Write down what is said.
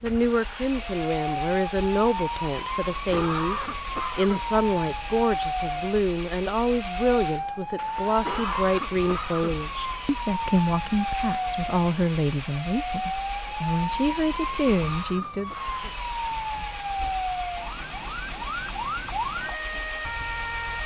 The newer crimson rambler is a noble plant for the same use, in sunlight gorgeous of bloom and always brilliant with its glossy bright green foliage. The princess came walking past with all her ladies in waiting, and when she heard the tune she stood